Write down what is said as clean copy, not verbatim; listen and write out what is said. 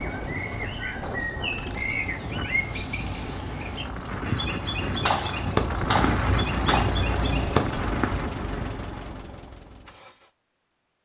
(no speech)